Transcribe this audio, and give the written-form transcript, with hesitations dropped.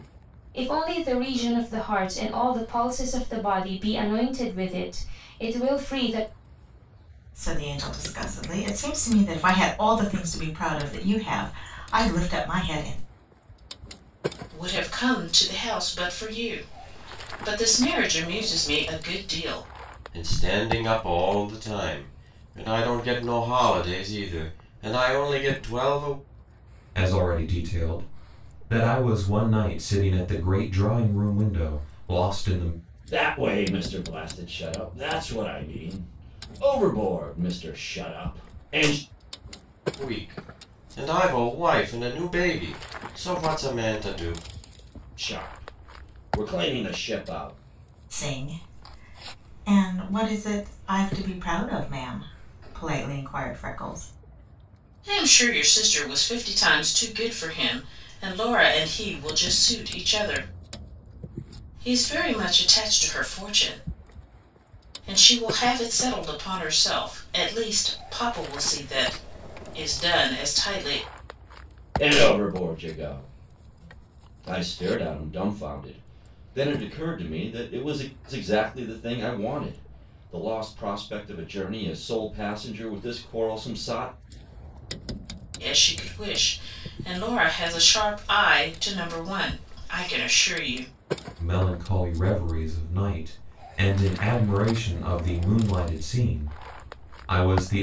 If only the region of the heart and all the pulses of the body be anointed with it, it will free the... Said the angel disgustedly, it seems to me that if I had all the things to be proud of that you have, I'd lift up my head and would have come to the house but for you. But this marriage amuses me a good deal. And standing up all the time. And I don't get no holidays either. And I only get 12... As already detailed, that I was one night sitting at the great drawing room window, lost in the... That way, Mr. Blasted Shut Up. That's what I mean. Overboard, Mr. Shut Up. And... Weak. And I've a wife and a new baby. So what's a man to do? Sharp. We're cleaning the ship out. Sing. And what is it I've to be proud of, ma'am? Politely inquired Freckles. I am sure your sister was 50 times too good for him, and Laura and he will just suit each other. He's very much attached to her fortune, and she will have it settled upon herself. At least, Papa will see that is done as tightly. And overboard you go. I stared at him, dumbfounded. Then it occurred to me that it was exactly the thing I wanted. The lost prospect of a journey as sole passenger with this quarrelsome sot. As she could wish, and Laura has a sharp eye to number 1, I can assure you. Melancholy reveries of night, and in admiration of the moonlighted scene, I was the